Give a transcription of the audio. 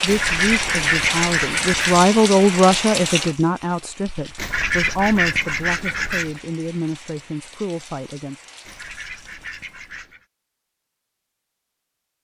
This week of brutality, which rivaled old Russia if it did not outstrip it, was almost the blackest page in the administration's cruel fight against